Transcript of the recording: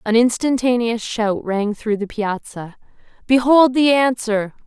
An instantaneous shout rang through the piazza. "Behold the answer!